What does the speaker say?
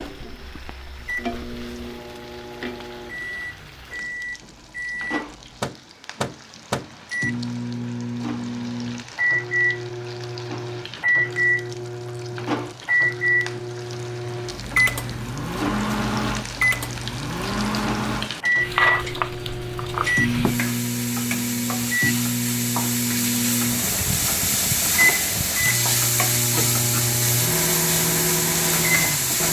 (no speech)